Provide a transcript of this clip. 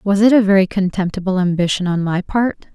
Was it a very contemptible ambition on my part?